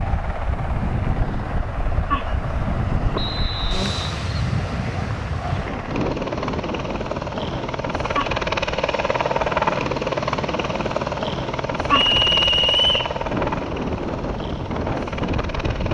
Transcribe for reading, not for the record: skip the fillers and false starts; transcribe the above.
(no speech)